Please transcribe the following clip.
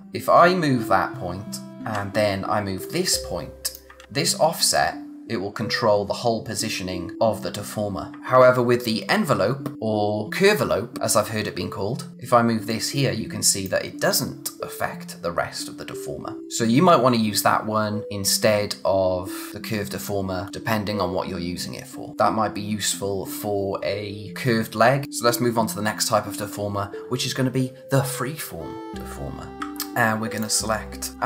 if I move that point, and then I move this point, this offset, it will control the whole positioning of the deformer. However, with the envelope, or curvelope, as I've heard it being called, if I move this here, you can see that it doesn't affect the rest of the deformer. So you might want to use that one instead of the curved deformer, depending on what you're using it for. That might be useful for a curved leg. So let's move on to the next type of deformer, which is going to be the freeform deformer. And we're going to select